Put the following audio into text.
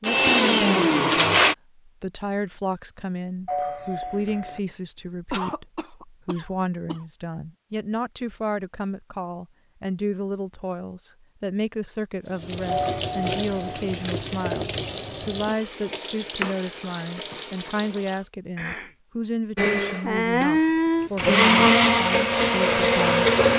The tired flocks come in, whose bleating ceases to repeat, whose wandering is done. Yet not too far to come at call, and do the little toils that make the circuit of the rest, and deal occasional smiles to lives that stoop to notice mine, and kindly ask it in, whose invitation will you not, or whom